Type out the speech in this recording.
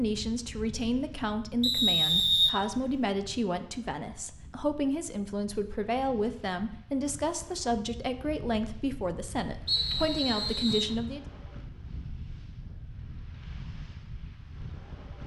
nations to retain the Count in the command, Cosmo de' Medici went to Venice, hoping his influence would prevail with them, and discussed the subject at great length before the Senate, pointing out the condition of the